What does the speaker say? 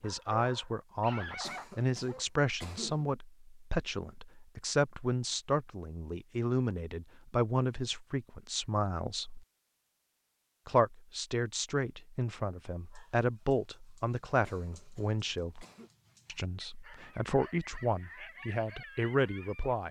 His eyes were ominous, and his expression somewhat petulant, except when startlingly illuminated by one of his frequent smiles. Clark stared straight in front of him at a bolt on the clattering windshield. And for each one he had a ready reply.